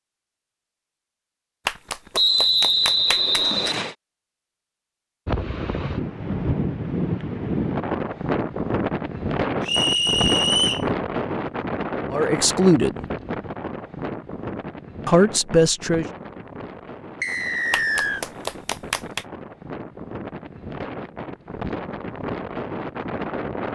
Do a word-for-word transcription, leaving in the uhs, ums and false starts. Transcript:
Are excluded. Heart's best treasure.